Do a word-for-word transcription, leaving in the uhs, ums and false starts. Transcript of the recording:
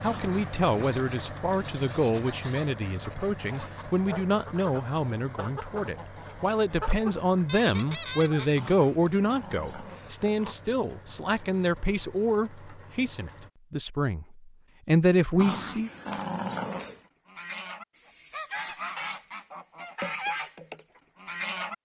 How can we tell whether it is far to the goal which humanity is approaching when we do not know how men are going toward it, while it depends on them whether they go or do not go, stand still, slacken their pace, or hasten it? The spring. And that if we see...